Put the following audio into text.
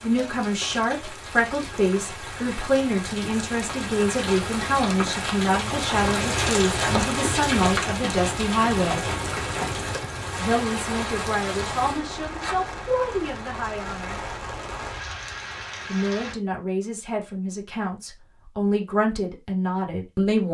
The newcomer's sharp, freckled face grew plainer to the interested gaze of Ruth and Helen as she came out of the shadow of the trees into the sunlight of the dusty highway. Helen's Winterbriar would almost show himself worthy of the high honor. The miller did not raise his head from his accounts, only grunted and nodded.